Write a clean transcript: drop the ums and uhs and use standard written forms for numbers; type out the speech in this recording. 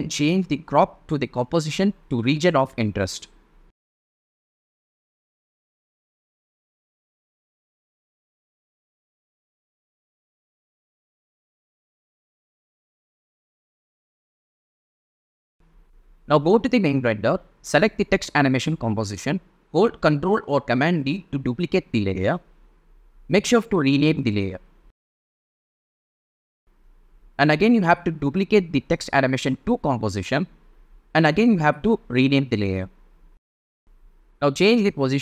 change the crop to the composition to region of interest. Now go to the main render, select the text animation composition, hold Ctrl or Command D to duplicate the layer. Make sure to rename the layer. And again you have to duplicate the text animation to composition. And again you have to rename the layer. Now change the position